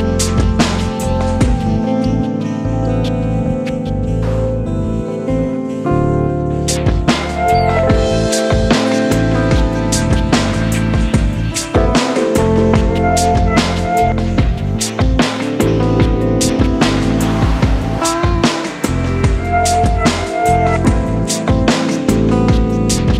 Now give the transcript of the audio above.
(no speech)